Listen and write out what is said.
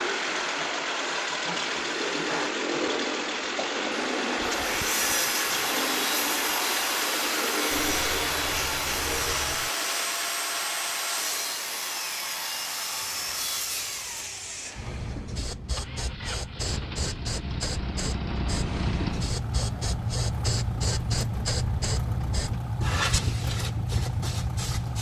(no speech)